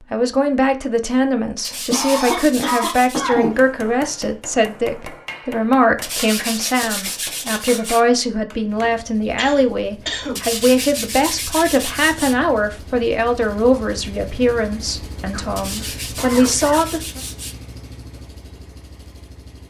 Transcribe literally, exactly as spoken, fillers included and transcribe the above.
I was going back to the tenements to see if I couldn't have Baxter and Girk arrested, said Dick. The remark came from Sam, after the boys who had been left in the alleyway had waited the best part of half an hour for the elder Rover's reappearance. And Tom, when we saw the...